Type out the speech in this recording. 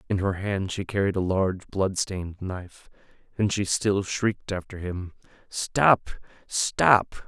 In her hand she carried a large blood-stained knife, and she still shrieked after him, "Stop! Stop!"